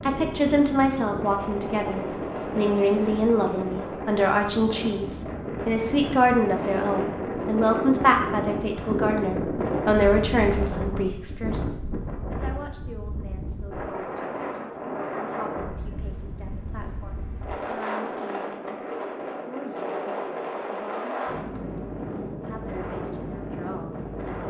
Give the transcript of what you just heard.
I pictured them to myself walking together, lingeringly and lovingly, under arching trees, in a sweet garden of their own, and welcomed back by their faithful gardener on their return from some brief excursion. As I watched the old man slowly rise to his feet and hobble a few paces down the platform, the lines came to my lips. 4 years later, wildness and spectacles have their advantages after all, as